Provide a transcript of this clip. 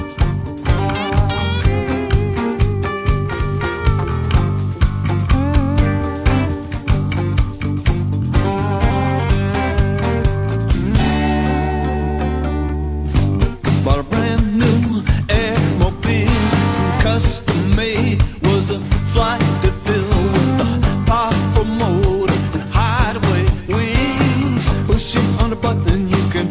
(no speech)